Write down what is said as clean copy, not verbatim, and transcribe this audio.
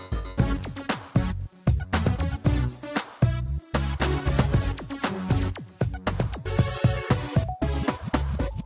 (no speech)